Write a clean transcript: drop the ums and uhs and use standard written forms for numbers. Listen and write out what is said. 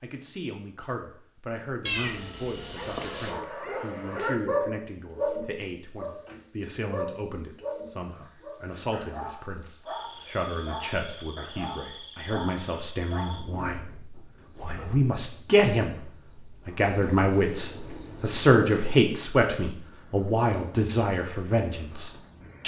I could see only Carter, but I heard the murmuring voice of Dr. Frank through the interior connecting door to A-20. The assailant opened it, somehow, and assaulted Miss Prince. Shot her in the chest with a heat ray. I heard myself stammering, Why, we must get him! I gathered my wits. A surge of hate swept me, a wild desire for vengeance.